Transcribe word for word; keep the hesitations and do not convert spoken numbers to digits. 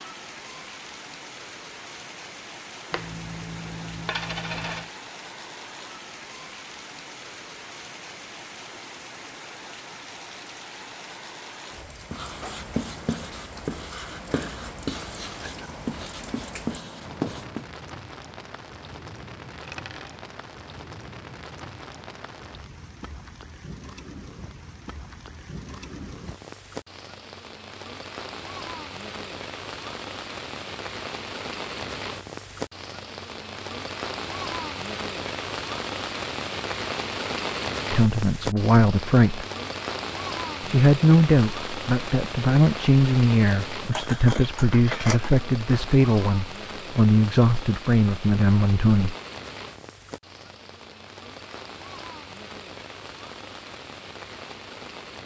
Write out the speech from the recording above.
Countenance of wild affright. She had no doubt but that the violent change in the air which the tempest produced had affected this fatal one on the exhausted frame of Madame Montoni.